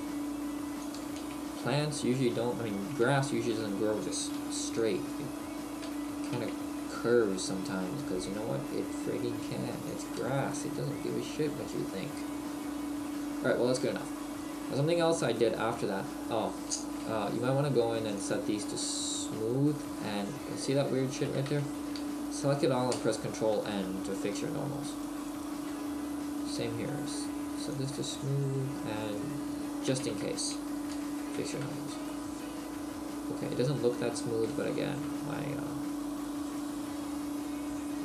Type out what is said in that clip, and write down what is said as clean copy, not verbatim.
Plants usually don't, grass usually doesn't grow just straight. It kind of curves sometimes, because you know what? It friggin' can. It's grass. It doesn't give a shit what you think. Alright, well, that's good enough. Now, something else I did after that. You might want to go in and set these to smooth, and see that weird shit right there? Select it all and press Control N to fix your normals. Same here. Set this to smooth, and just in case, fix your normals. Okay, it doesn't look that smooth, but again, my